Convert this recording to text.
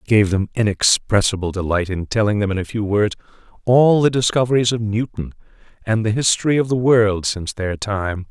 gave them inexpressible delight in telling them in a few words all the discoveries of Newton and the history of the world since their time.